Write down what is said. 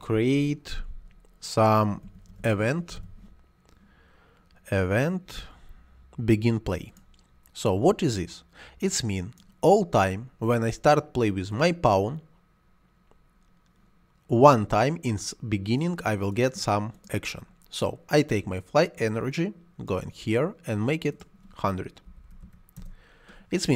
create some event begin play. So what is this? It's mean all time when I start play with my pawn, one time in beginning I will get some action. So I take my fly energy, go in here and make it 100.